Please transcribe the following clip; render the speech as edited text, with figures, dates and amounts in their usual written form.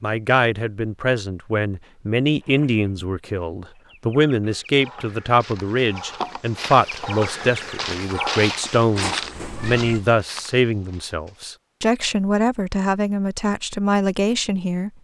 My guide had been present when many Indians were killed. The women escaped to the top of the ridge and fought most desperately with great stones, many thus saving themselves. Objection whatever to having him attached to my legation here.